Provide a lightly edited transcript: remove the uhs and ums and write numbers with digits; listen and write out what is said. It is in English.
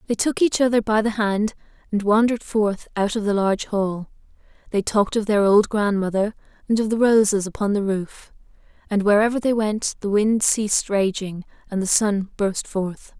They took each other by the hand and wandered forth out of the large hall. They talked of their old grandmother and of the roses upon the roof, and wherever they went the wind ceased raging and the sun burst forth.